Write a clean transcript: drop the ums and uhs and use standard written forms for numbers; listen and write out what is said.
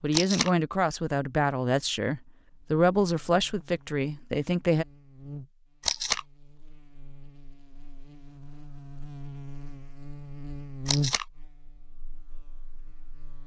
But he isn't going to cross without a battle, that's sure. The rebels are flush with victory. They think they have...